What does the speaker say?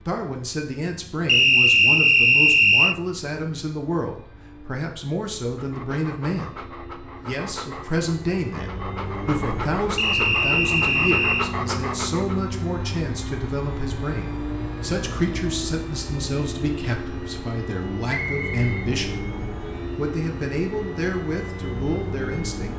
Darwin said the ant's brain was one of the most marvelous atoms in the world, perhaps more so than the brain of man. Yes, of present-day man, who for thousands and thousands of years has had so much more chance to develop his brain. Such creatures sentence themselves to be captives by their lack of ambition. Would they have been able therewith to rule their instinct?